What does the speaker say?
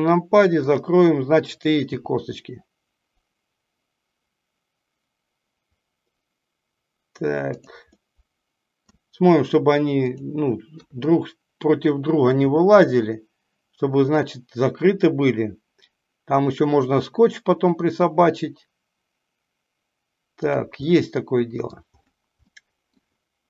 На нампаде закроем, значит, и эти косточки. Так. Смотрим, чтобы они, друг против друга не вылазили. Чтобы, значит, закрыты были. Там еще можно скотч потом присобачить. Так, есть такое дело.